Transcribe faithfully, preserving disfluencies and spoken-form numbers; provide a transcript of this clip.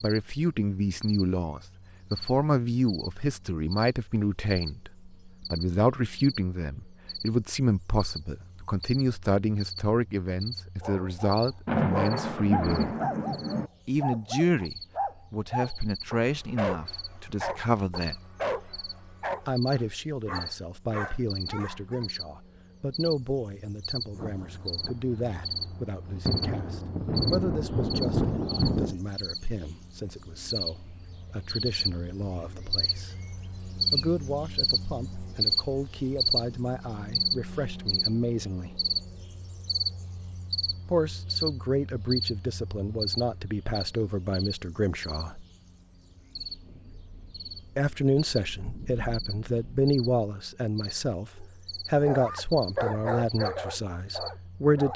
By refuting these new laws, the former view of history might have been retained, but without refuting them it would seem impossible to continue studying historic events as the result of man's free will. Even a jury would have penetration enough to discover that. I might have shielded myself by appealing to Mister Grimshaw, but no boy in the Temple Grammar School could do that without losing caste. Whether this was just or not doesn't matter a pin, since it was so, a tradition or a law of the place. A good wash at the pump and a cold key applied to my eye refreshed me amazingly. Of course, so great a breach of discipline was not to be passed over by Mister Grimshaw. Afternoon session, it happened that Binny Wallace and myself, having got swamped in our Latin exercise, were detained